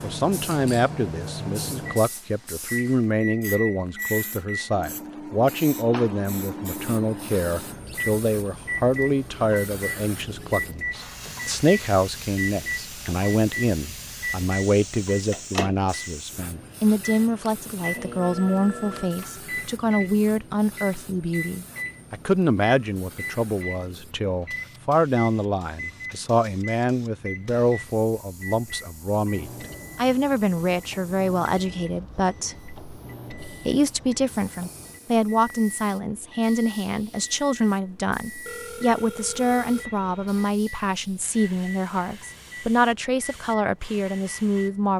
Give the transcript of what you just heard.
For some time after this, Mrs. Cluck kept her 3 remaining little ones close to her side, watching over them with maternal care till they were heartily tired of her anxious cluckings. The snake house came next, and I went in, on my way to visit the rhinoceros family. In the dim reflected light, the girl's mournful face took on a weird, unearthly beauty. I couldn't imagine what the trouble was till, far down the line, I saw a man with a barrel full of lumps of raw meat. I have never been rich or very well educated, but it used to be different from me. They had walked in silence, hand in hand, as children might have done, yet with the stir and throb of a mighty passion seething in their hearts. But not a trace of color appeared on the smooth marble